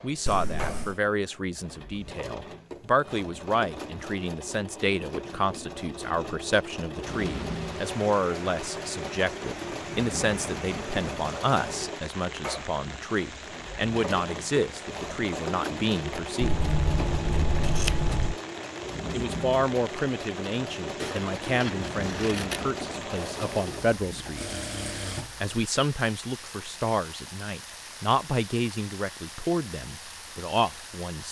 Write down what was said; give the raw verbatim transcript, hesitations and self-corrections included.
We saw that, for various reasons of detail, Berkeley was right in treating the sense data which constitutes our perception of the tree as more or less subjective, in the sense that they depend upon us as much as upon the tree, and would not exist if the tree were not being perceived. It was far more primitive and ancient than my Camden friend William Kurtz's place up on Federal Street. As we sometimes look for stars at night, not by gazing directly toward them, but off one's